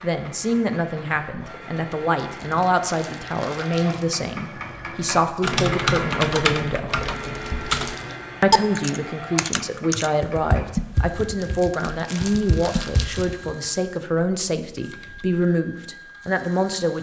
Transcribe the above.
Then, seeing that nothing happened, and that the light and all outside the tower remained the same, he softly pulled the curtain over the window. I told you the conclusions at which I had arrived. I put in the foreground that Mimi Watford should, for the sake of her own safety, be removed, and that the monster which